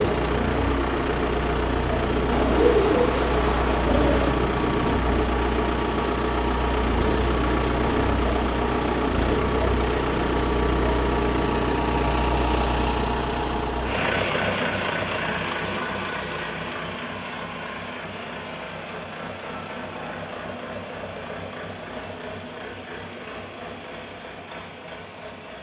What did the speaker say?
(no speech)